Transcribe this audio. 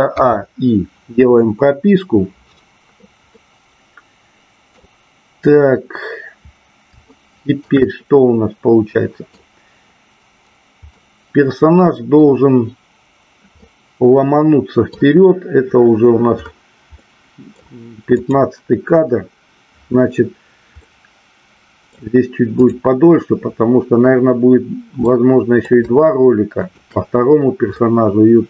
и делаем прописку. Так, теперь что у нас получается? Персонаж должен ломануться вперед. Это уже у нас 15-й кадр. Значит, здесь чуть будет подольше, потому что, наверное, будет, возможно, еще и 2 ролика по второму персонажу и